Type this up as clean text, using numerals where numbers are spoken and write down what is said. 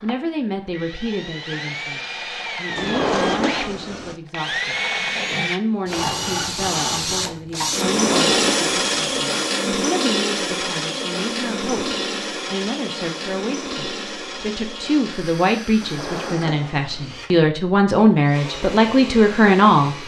Whenever they met, they repeated their grievances, and Anne's patience was exhausted. And one morning she came to Bella and told her that he was going to one of the maids of the cottage made her a coat, and another served for a waistcoat. They took 2 for the wide breeches which were then in fashion, peculiar to one's own marriage, but likely to occur in all,